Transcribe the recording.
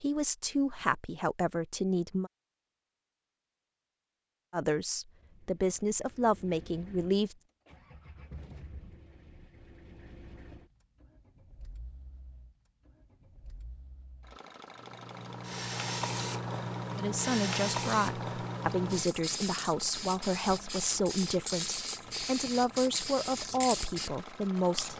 He was too happy, however, to need others. The business of love-making relieved that his son had just brought, having visitors in the house while her health was so indifferent, and lovers were of all people the most